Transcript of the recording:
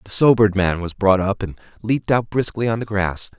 The sobered man was brought up and leaped out briskly on the grass.